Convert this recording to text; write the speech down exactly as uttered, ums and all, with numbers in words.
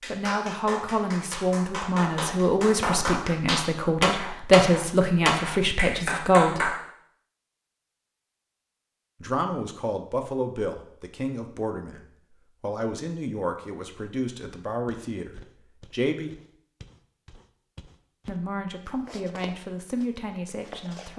But now the whole colony swarmed with miners who were always prospecting, as they called it, that is, looking out for fresh patches of gold. Drama was called Buffalo Bill, the King of Bordermen. While I was in New York, it was produced at the Bowery Theatre. J B and Morringer promptly arranged for the simultaneous action of